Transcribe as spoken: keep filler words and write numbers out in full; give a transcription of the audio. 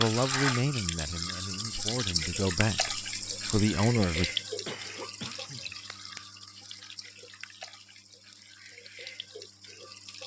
The lovely maiden met him and implored him to go back, for the owner of the